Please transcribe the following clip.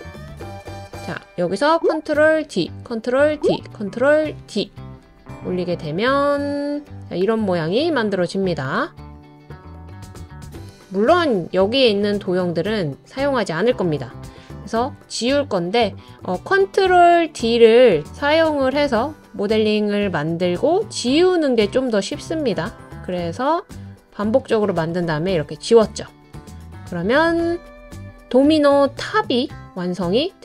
자, 여기서 컨트롤 D, 컨트롤 D, 컨트롤 D 올리게 되면 이런 모양이 만들어집니다. 물론 여기에 있는 도형들은 사용하지 않을 겁니다. 그래서 지울 건데 컨트롤 D를 사용을 해서 모델링을 만들고 지우는 게 좀 더 쉽습니다. 그래서 반복적으로 만든 다음에 이렇게 지웠죠. 그러면 도미노 탑이 완성이